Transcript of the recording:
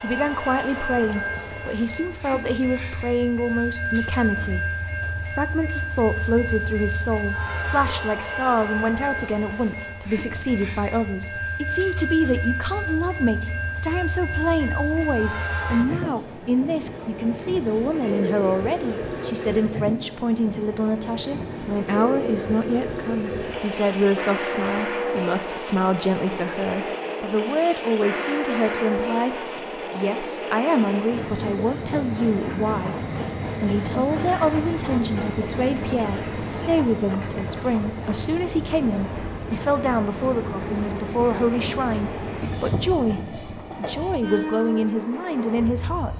He began quietly praying, but he soon felt that he was praying almost mechanically. Fragments of thought floated through his soul, flashed like stars and went out again at once, to be succeeded by others. It seems to be that you can't love me, that I am so plain always, and now, in this, you can see the woman in her already, she said in French, pointing to little Natasha. Mine hour is not yet come, he said with a soft smile. He must have smiled gently to her, but the word always seemed to her to imply, yes, I am hungry, but I won't tell you why. And he told her of his intention to persuade Pierre to stay with them till spring. As soon as he came in, he fell down before the coffin as before a holy shrine. But joy was glowing in his mind and in his heart.